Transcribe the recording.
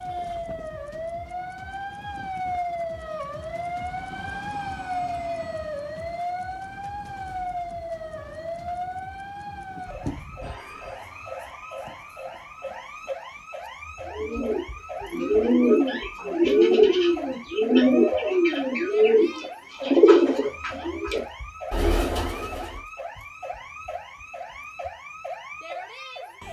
(no speech)